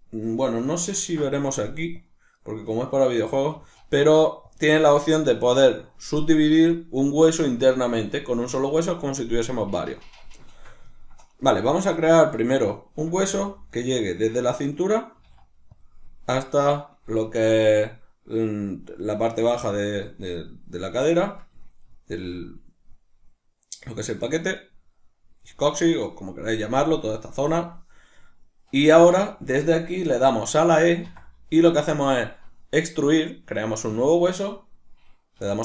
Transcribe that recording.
Bueno, no sé si veremos aquí, porque como es para videojuegos, pero tiene la opción de poder subdividir un hueso internamente. Con un solo hueso como si tuviésemos varios. Vale, vamos a crear primero un hueso que llegue desde la cintura hasta lo que es la parte baja de la cadera, lo que es el paquete, coxis o como queráis llamarlo, toda esta zona. Y ahora desde aquí le damos a la E y lo que hacemos es extruir, creamos un nuevo hueso, le damos